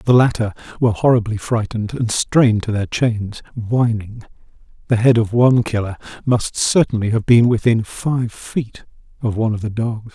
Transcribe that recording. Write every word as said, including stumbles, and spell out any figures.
The latter were horribly frightened and strained to their chains, whining. The head of one killer must certainly have been within five feet of one of the dogs.